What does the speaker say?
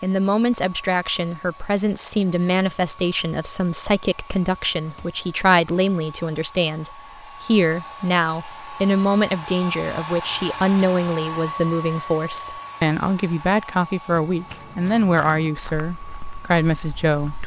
In the moment's abstraction, her presence seemed a manifestation of some psychic conduction, which he tried lamely to understand. Here, now, in a moment of danger of which she unknowingly was the moving force. "And I'll give you bad coffee for a week. And then where are you, sir?" cried Mrs. Joe,